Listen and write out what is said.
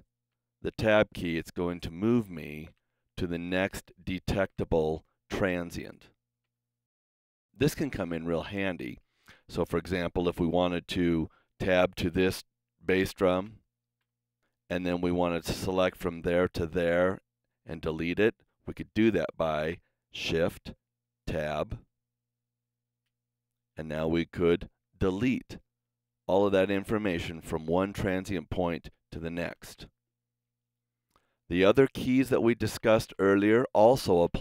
the tab key, it's going to move me to the next detectable transient. This can come in real handy. So for example, if we wanted to tab to this bass drum, and then we wanted to select from there to there and delete it, we could do that by Shift, Tab, and now we could delete all of that information from one transient point to the next. The other keys that we discussed earlier also apply.